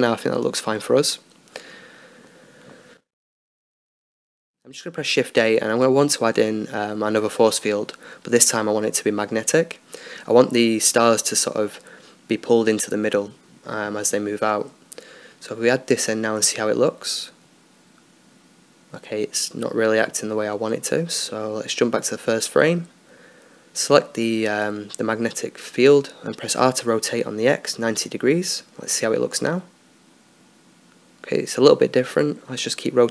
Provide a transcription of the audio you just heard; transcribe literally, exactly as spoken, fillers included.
Now I think that looks fine for us. I'm just going to press Shift A, and I'm going to want to add in um, another force field, but this time I want it to be magnetic. I want the stars to sort of be pulled into the middle um, as they move out. So if we add this in now and see how it looks. Okay, it's not really acting the way I want it to, so let's jump back to the first frame. Select the, um, the magnetic field and press R to rotate on the X ninety degrees. Let's see how it looks now. Okay, it's a little bit different. Let's just keep rotating.